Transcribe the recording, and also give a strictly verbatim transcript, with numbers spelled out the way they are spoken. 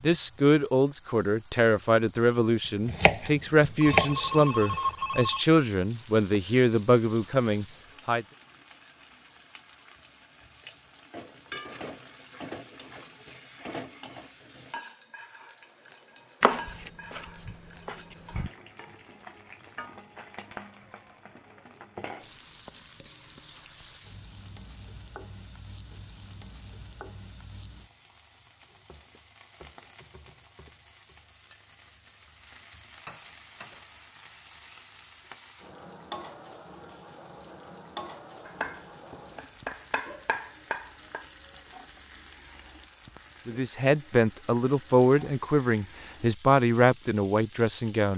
This good old squirter, terrified at the revolution, takes refuge in slumber, as children, when they hear the bugaboo coming, hide. With his head bent a little forward and quivering, his body wrapped in a white dressing gown.